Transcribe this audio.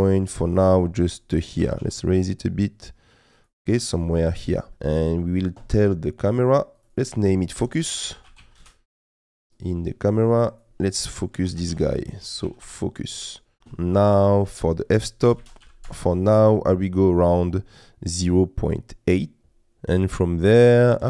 point for now just here. Let's raise it a bit. Okay, somewhere here. And we will tell the camera, let's name it focus. In the camera, let's focus this guy. So focus. Now for the f-stop, for now I will go around 0.8. And from there,